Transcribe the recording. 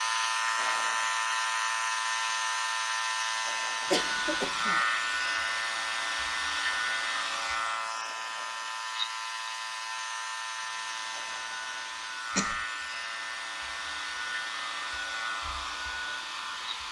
(no speech)